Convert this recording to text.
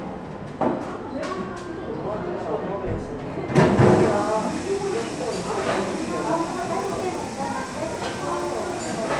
(no speech)